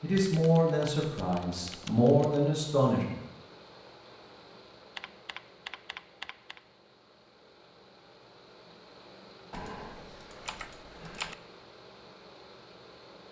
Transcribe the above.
It is more than surprise, more than astonishment.